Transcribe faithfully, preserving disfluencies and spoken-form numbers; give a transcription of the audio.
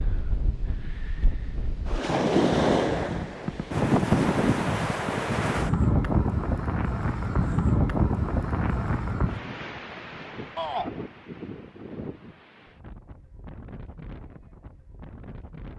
Oh!